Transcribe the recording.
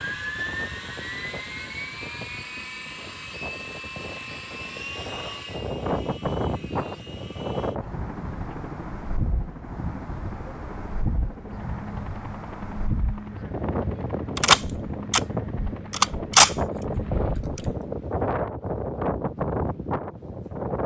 (no speech)